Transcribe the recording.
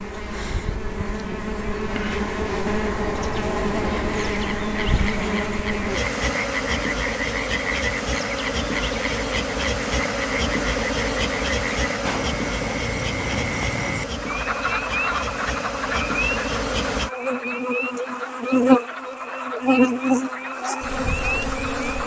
(no speech)